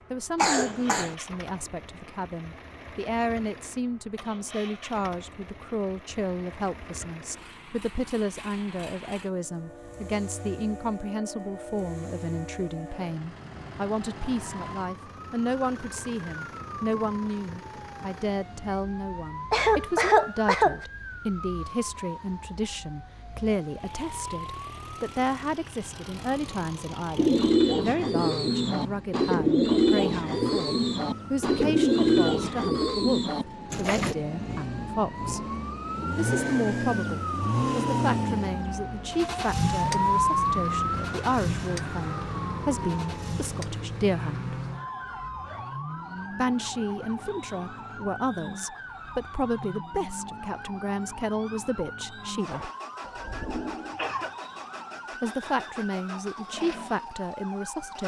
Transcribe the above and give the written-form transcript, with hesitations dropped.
There was something lugubrious in the aspect of the cabin. The air in it seemed to become slowly charged with the cruel chill of helplessness, with the pitiless anger of egoism against the incomprehensible form of an intruding pain. I wanted peace, not life, and no one could see him. No one knew. I dared tell no one. It was not doubted. Indeed, history and tradition clearly attested that there had existed in early times in Ireland a very large and rugged hound of greyhound form, whose vocation it was to hunt the wolf, the red deer, and the fox. This is the more probable, as the fact remains that the chief factor in the resuscitation of the Irish wolfhound has been the Scottish deerhound. Banshee and Fintra were others, but probably the best of Captain Graham's kennel was the bitch, Sheila. As the fact remains that the chief factor in the resuscitation